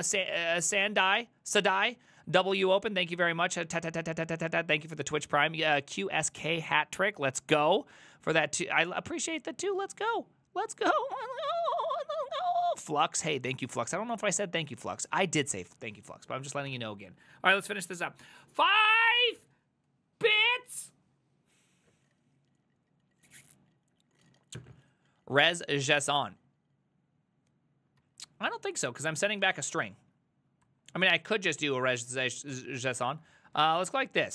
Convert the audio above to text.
Sadai, W Open, thank you very much. Thank you for the Twitch Prime. QSK hat trick, let's go for that too. I appreciate that too. Let's go. Let's go. Flux, hey, thank you, Flux. I don't know if I said thank you, Flux. I did say thank you, Flux, but I'm just letting you know again. All right, let's finish this up. 5 bits. Rez Jason. I don't think so, because I'm sending back a string. I mean, I could just do a Rez Jason. Let's go like this.